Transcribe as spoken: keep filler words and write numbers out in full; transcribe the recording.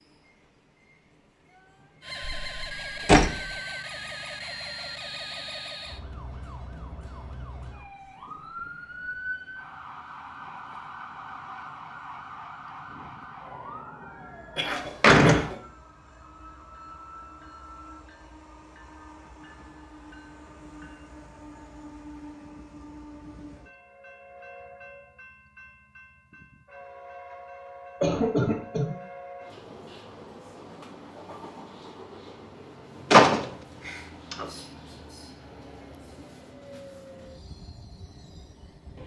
(no speech)